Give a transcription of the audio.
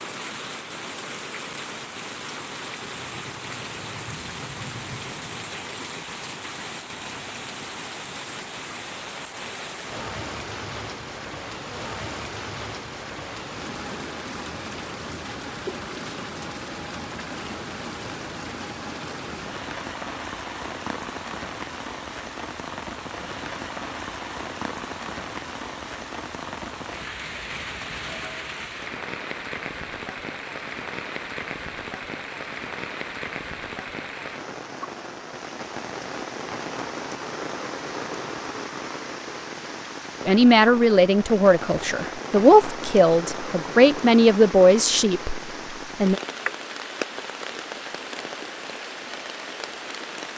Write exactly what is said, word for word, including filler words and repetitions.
Any matter relating to horticulture. The wolf killed a great many of the boys' sheep, and